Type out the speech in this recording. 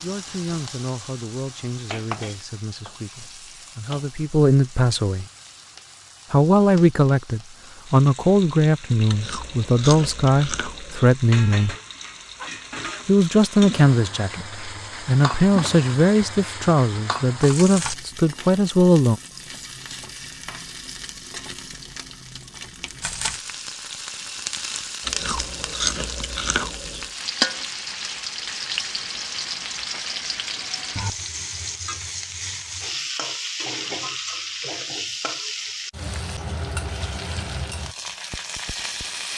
"You are too young to know how the world changes every day," said Mrs. Creakle, "and how the people in it pass away." How well I recollected, on a cold grey afternoon, with a dull sky, threatening rain. He was dressed in a canvas jacket, and a pair of such very stiff trousers that they would have stood quite as well alone.